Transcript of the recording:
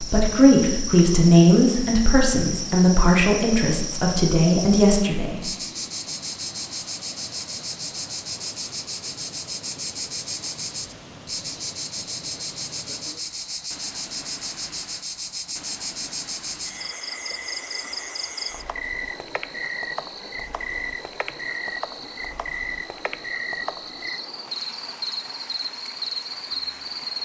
But grief cleaves to names and persons and the partial interests of today and yesterday.